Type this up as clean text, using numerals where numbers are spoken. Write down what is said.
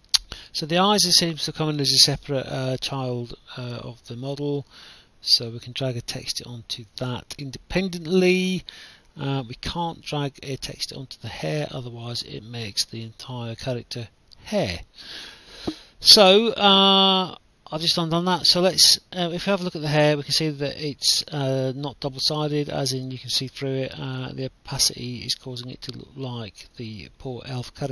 So the eyes seems to come in as a separate child of the model, so we can drag a texture onto that independently. We can't drag a texture onto the hair, otherwise it makes the entire character hair. So I've just undone that. So let's, if we have a look at the hair, we can see that it's not double-sided, as in you can see through it. The opacity is causing it to look like the poor elf character.